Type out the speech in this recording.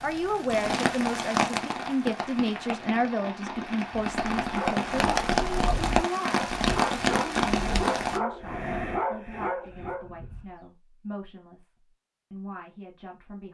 Are you aware that the most artistic and gifted natures in our villages become horse thieves and poachers? He backed against the white snow, motionless, and why he had jumped from behind